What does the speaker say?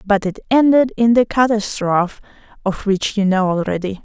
but it ended in the catastrophe of which you know already.